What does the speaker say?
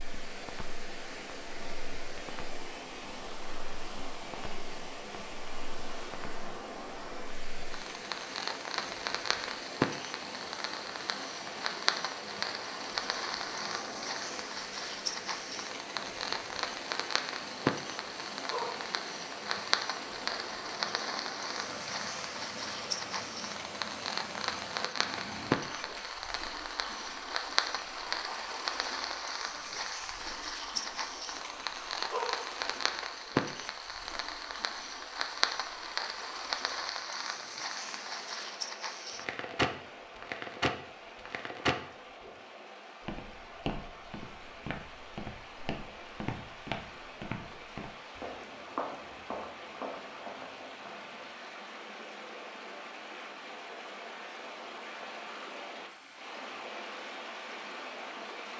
(no speech)